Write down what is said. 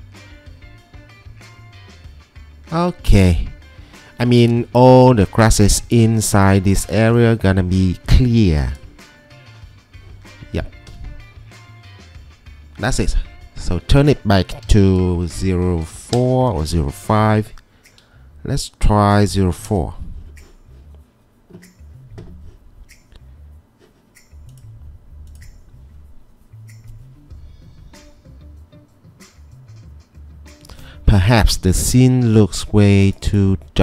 Okay, I mean all the grasses inside this area gonna be clear. Yep, that's it. So turn it back to 04 or 05. Let's try 04. Perhaps the scene looks way too dark.